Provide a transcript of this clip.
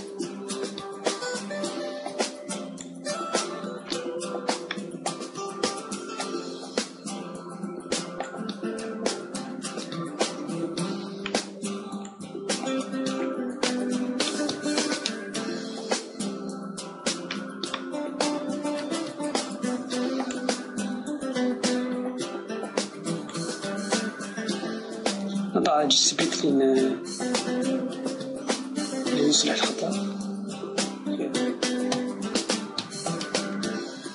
هذا جسبت لنا ليصلح الخطأ.